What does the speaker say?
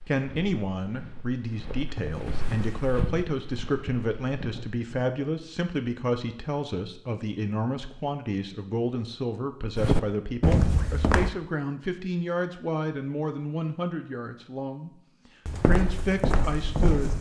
Can anyone read these details and declare Plato's description of Atlantis to be fabulous simply because he tells us of the enormous quantities of gold and silver possessed by the people? A space of ground 15 yards wide and more than 100 yards long. Transfixed I stood,